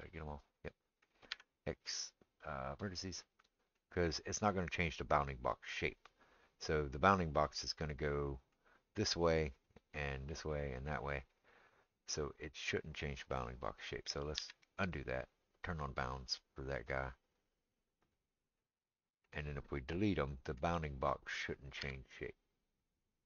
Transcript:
Get them all. Yep. X vertices, because it's not going to change the bounding box shape. So the bounding box is going to go this way and that way. So it shouldn't change the bounding box shape. So let's undo that. Turn on bounds for that guy. And then if we delete them, the bounding box shouldn't change shape.